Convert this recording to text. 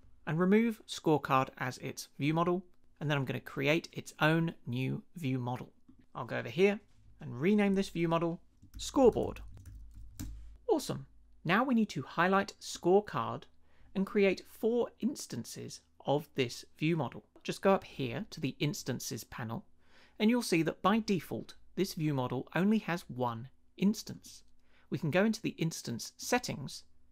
and remove scorecard as its view model. And then I'm going to create its own new view model. I'll go over here and rename this view model scoreboard. Awesome. Now we need to highlight scorecard and create 4 instances of this view model. Just go up here to the instances panel and you'll see that by default this view model only has 1 instance. We can go into the instance settings